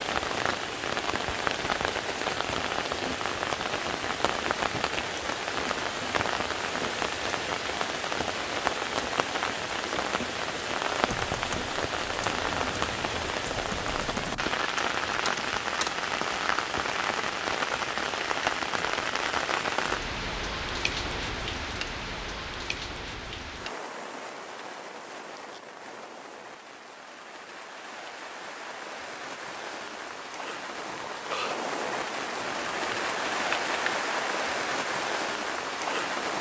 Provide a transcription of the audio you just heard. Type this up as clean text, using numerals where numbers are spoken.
(no speech)